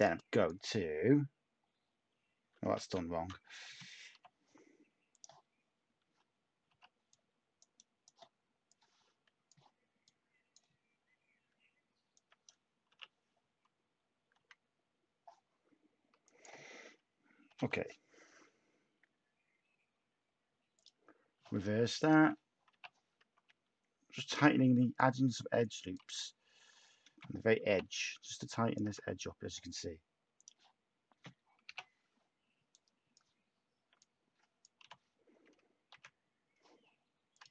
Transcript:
Then go to, oh, that's done wrong. Okay. Reverse that. Just tightening adding some edge loops on the very edge, just to tighten this edge up, as you can see.